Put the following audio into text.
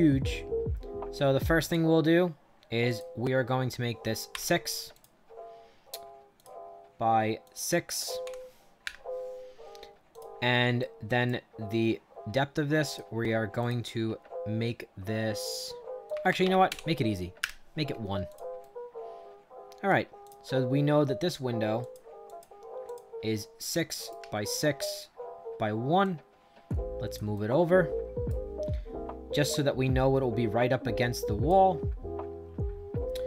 huge. So the first thing we'll do is we are going to make this 6 by 6. And then the depth of this, we are going to make this... Actually, you know what? Make it easy. Make it 1. Alright, so we know that this window is 6 by 6 by 1. Let's move it over. Just so that we know it'll be right up against the wall.